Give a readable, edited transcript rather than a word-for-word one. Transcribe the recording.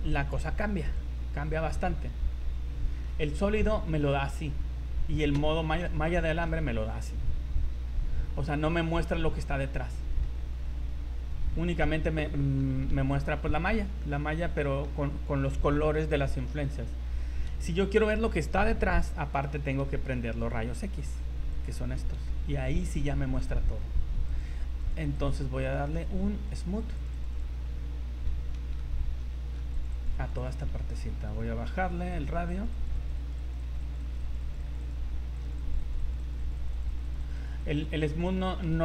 la cosa cambia bastante. El sólido me lo da así y el modo malla de alambre me lo da así. O sea, no me muestra lo que está detrás. Únicamente me muestra pues la malla, pero con los colores de las influencias. Si yo quiero ver lo que está detrás, aparte tengo que prender los rayos X, que son estos, y ahí sí ya me muestra todo. Entonces voy a darle un smooth a toda esta partecita. Voy a bajarle el radio. El smooth no